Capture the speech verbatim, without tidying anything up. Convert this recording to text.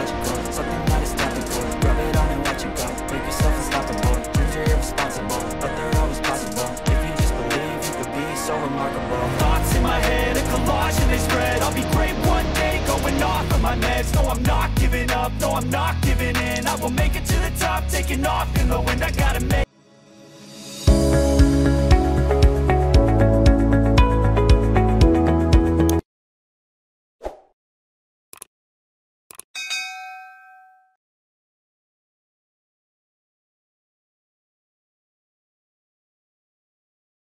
magical, something that is topical. Rub it on and watch it go. Make yourself unstoppable. Dreams are irresponsible, but they're always possible. If you just believe, you could be so remarkable. Thoughts in my head, a collage and they spread. I'll be great one day, going off of my meds. No, I'm not giving up, no, I'm not giving in. I will make it to the top, taking off in the wind. I gotta make